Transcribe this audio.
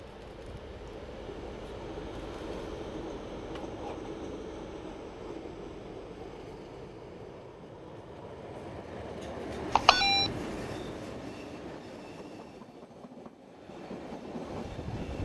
(no speech)